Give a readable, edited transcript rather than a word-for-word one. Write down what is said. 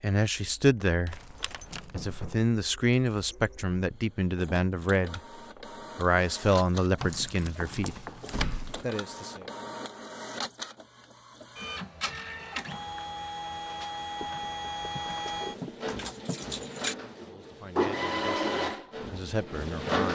And as she stood there, as if within the screen of a spectrum that deepened to the band of red, her eyes fell on the leopard skin at her feet. That is to say. Mrs. Hepburn, her arm